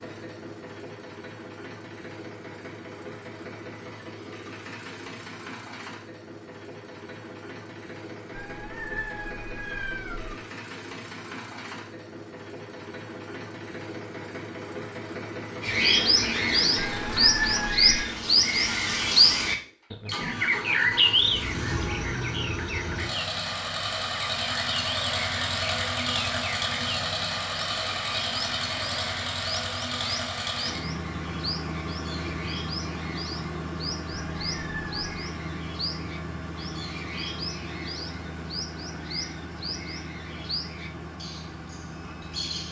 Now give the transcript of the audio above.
(no speech)